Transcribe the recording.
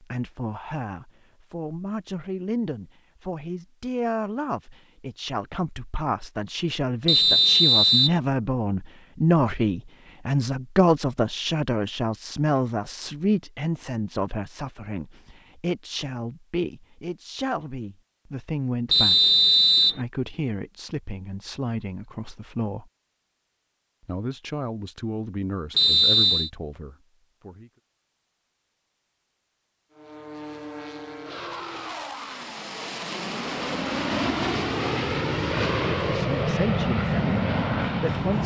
And for her, for Margery Lindon, for his dear love, it shall come to pass that she shall wish that she was never born, nor he, and the gods of the shadows shall smell the sweet incense of her suffering. It shall be, it shall be." The thing went back. I could hear it slipping and sliding across the floor. Now this child was too old to be nursed, as everybody told her, for he could... Sentient family that once